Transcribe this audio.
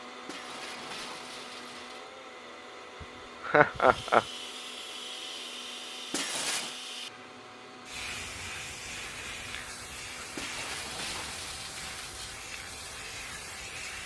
(no speech)